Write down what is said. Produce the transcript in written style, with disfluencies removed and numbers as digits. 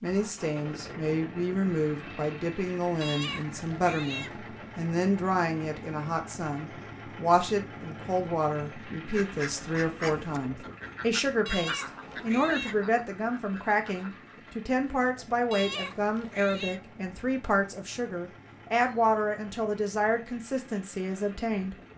Many stains may be removed by dipping the linen in some buttermilk and then drying it in a hot sun. Wash it in cold water. Repeat this 3 or 4 times. A sugar paste. In order to prevent the gum from cracking, to 10 parts by weight of gum arabic and 3 parts of sugar, add water until the desired consistency is obtained.